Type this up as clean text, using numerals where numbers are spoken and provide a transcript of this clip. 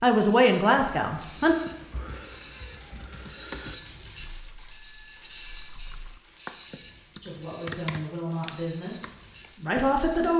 I was away in Glasgow. Which is what we're doing in the Wilmot business. Right off at the door.